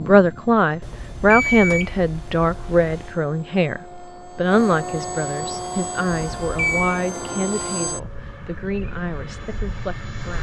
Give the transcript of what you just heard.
brother Clive, Ralph Hammond had dark red curling hair, but unlike his brothers, his eyes were a wide, candid hazel, the green iris thickly flecked with brown.